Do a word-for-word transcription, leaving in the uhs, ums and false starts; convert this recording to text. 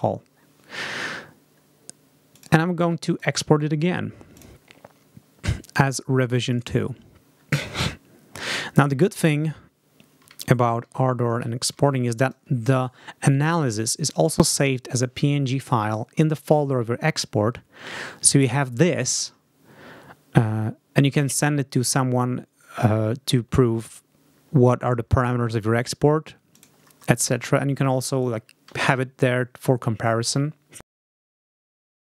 all. And I'm going to export it again as revision two. Now, the good thing about Ardour and exporting is that the analysis is also saved as a P N G file in the folder of your export. So you have this, uh, and you can send it to someone uh, to prove what are the parameters of your export, et cetera. And you can also like have it there for comparison.